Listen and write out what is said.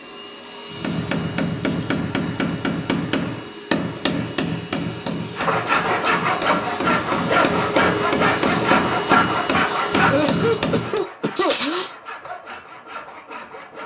(no speech)